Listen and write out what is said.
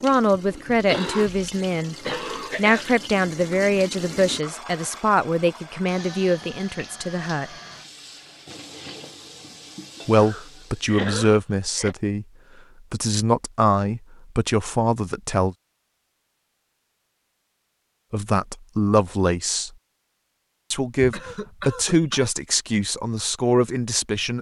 Ronald, with Kreta and 2 of his men, now crept down to the very edge of the bushes at a spot where they could command a view of the entrance to the hut. "Well, but you observe, miss," said he, "that it is not I, but your father that tells of that Lovelace. This will give a too just excuse on the score of indisposition